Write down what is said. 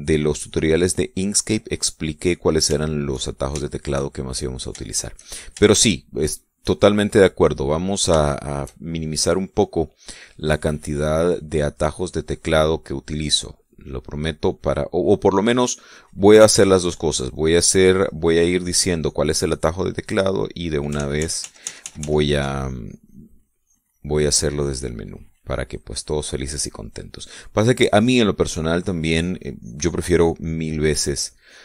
de los tutoriales de Inkscape expliqué cuáles eran los atajos de teclado que más íbamos a utilizar. Pero sí, totalmente de acuerdo. Vamos a minimizar un poco la cantidad de atajos de teclado que utilizo. Lo prometo, o por lo menos voy a hacer las dos cosas. Voy a ir diciendo cuál es el atajo de teclado y de una vez voy a hacerlo desde el menú para que pues todos felices y contentos. Pasa que a mí en lo personal también yo prefiero 1000 veces